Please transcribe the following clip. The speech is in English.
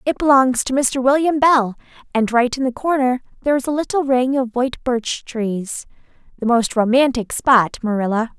It belongs to Mr. William Bell, and right in the corner there is a little ring of white birch trees. The most romantic spot, Marilla.